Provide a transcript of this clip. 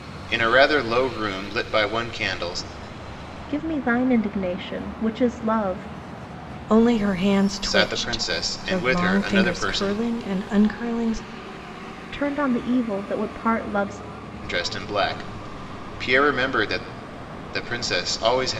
In a rather low room lit by 1 candle. Give me thine indignation, which is love. Only her hands twitched. Sat the princess, and with her another person. Curling and uncurling. Turned on the evil that would part love's. Dressed in black. Pierre remembered that the princess always